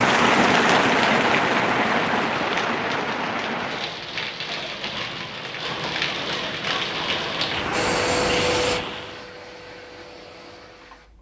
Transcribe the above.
(no speech)